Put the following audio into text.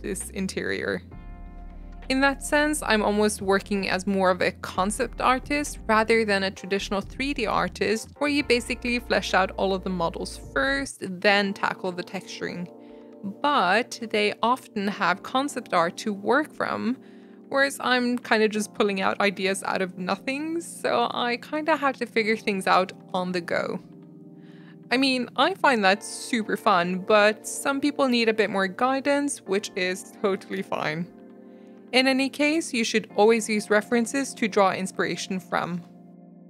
this interior. In that sense, I'm almost working as more of a concept artist rather than a traditional 3D artist, where you basically flesh out all of the models first, then tackle the texturing. But they often have concept art to work from, whereas I'm kind of just pulling out ideas out of nothing, so I kind of have to figure things out on the go. I mean, I find that super fun, but some people need a bit more guidance, which is totally fine. In any case, you should always use references to draw inspiration from.